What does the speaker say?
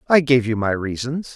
I gave you my reasons.